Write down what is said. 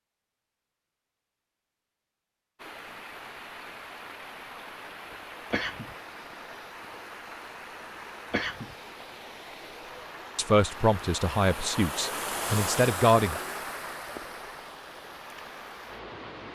First prompt us to higher pursuits, and instead of guarding